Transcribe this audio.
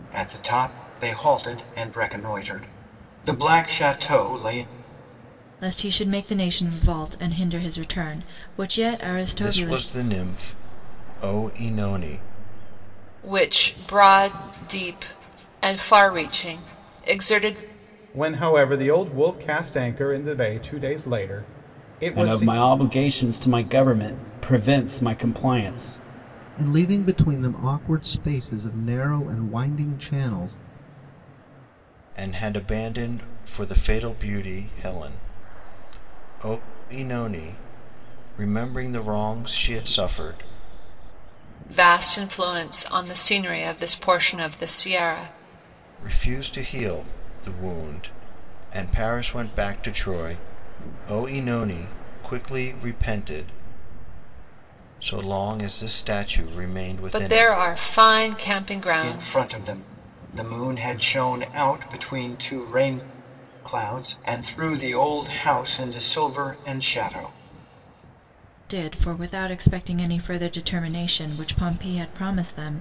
At the top, they halted and reconnoitered. The black chateau lay... lest he should make the nation revolt and hinder his return, which yet Aristobulus... This was the nymph, O Oenone, which, broad, deep, and far-reaching, exerted... When, however, the old wolf cast anchor in the bay 2 days later, it was... And of my obligations to my government prevents my compliance. And leaving between them awkward spaces of narrow and winding channels, and had abandoned for the fatal beauty Helen. O Oenone, remembering the wrongs she had suffered, vast influence on the scenery of this portion of the Sierra, refused to heal the wound, and Paris went back to Troy. O Oenone quickly repented, so long as this statue remained within it. But there are fine camping grounds. In front of them, the moon had shone out between 2 rain clouds, and threw the old house into silver and shadow. For without expecting any further determination which Pompey had promised them,